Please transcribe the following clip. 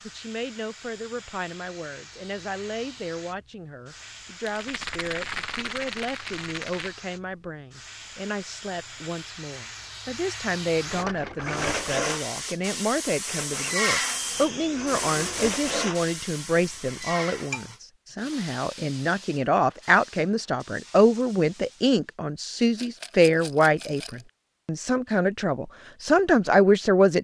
But she made no further reply to my words, and as I lay there watching her, the drowsy spirit the fever had left in me overcame my brain, and I slept once more. By this time they had gone up the nice gravel walk, and Aunt Martha had come to the door, opening her arms as if she wanted to embrace them all at once. Somehow, in knocking it off, out came the stopper, and over went the ink on Susie's fair white apron. In some kind of trouble. Sometimes I wish there wasn't